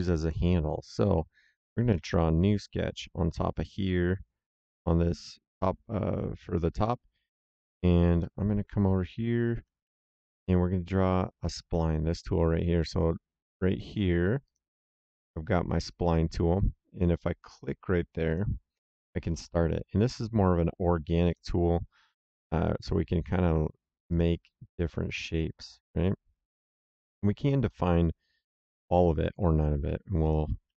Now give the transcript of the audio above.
as a handle. So we're going to draw a new sketch on top of here on this top for the top, and I'm going to come over here and we're going to draw a spline, this tool right here. So right here I've got my spline tool, and if I click right there I can start it, and this is more of an organic tool, so we can kind of make different shapes, right? And we can define all of it or none of it, and we'll